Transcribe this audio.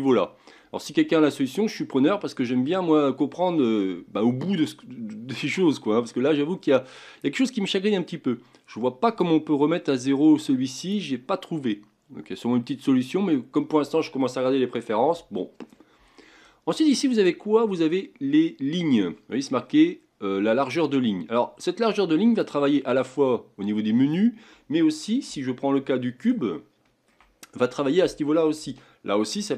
niveau-là. Alors si quelqu'un a la solution, je suis preneur parce que j'aime bien moi comprendre au bout des choses, quoi. Parce que là, j'avoue qu'il y a quelque chose qui me chagrine un petit peu. Je vois pas comment on peut remettre à zéro celui-ci, j'ai pas trouvé. Donc il y a sûrement une petite solution, mais comme pour l'instant je commence à regarder les préférences, bon. Ensuite ici vous avez quoi? Vous avez les lignes. Vous voyez, c'est marqué la largeur de ligne. Alors cette largeur de ligne va travailler à la fois au niveau des menus, mais aussi, si je prends le cas du cube, va travailler à ce niveau-là aussi. Là aussi, ça